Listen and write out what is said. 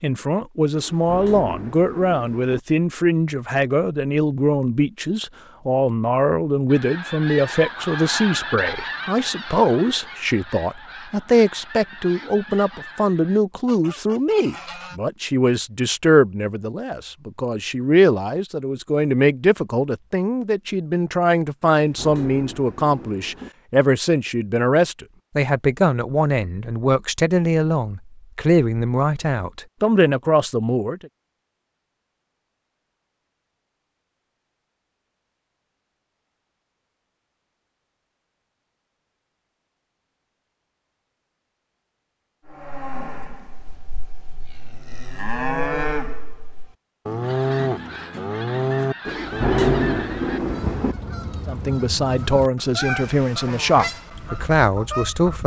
In front was a small lawn, girt round with a thin fringe of haggard and ill-grown beeches, all gnarled and withered from the effects of the sea spray. "I suppose," she thought, "that they expect to open up a fund of new clues through me." But she was disturbed nevertheless, because she realized that it was going to make difficult a thing that she'd been trying to find some means to accomplish ever since she'd been arrested. They had begun at one end and worked steadily along, clearing them right out. Stumbling across the moor something beside Torrance's interference in the shop. The clouds were still